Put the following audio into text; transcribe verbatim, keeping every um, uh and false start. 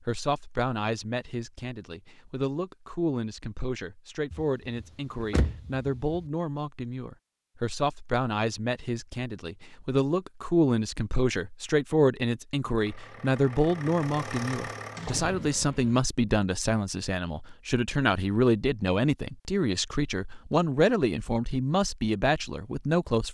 Her soft brown eyes met his candidly, with a look cool in its composure, straightforward in its inquiry, neither bold nor mock demure. Her soft brown eyes met his candidly, with a look cool in its composure, straightforward in its inquiry, neither bold nor mock demure. Decidedly something must be done to silence this animal, should it turn out he really did know anything. Mysterious creature, one readily informed he must be a bachelor, with no close